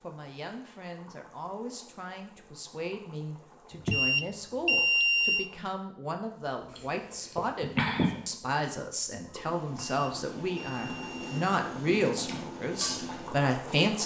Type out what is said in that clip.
for my young friends are always trying to persuade me to join their school, to become one of the white-spotted ones that despise us and tell themselves that we are not real smokers, but are fancy